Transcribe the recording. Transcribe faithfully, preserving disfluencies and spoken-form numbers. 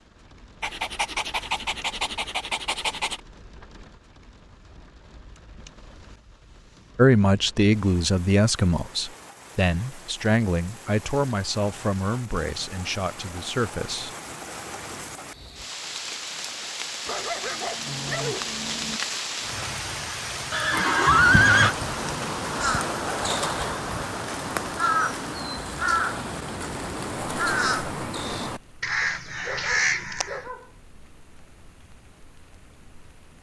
Very much the igloos of the Eskimos. Then, strangling, I tore myself from her embrace and shot to the surface.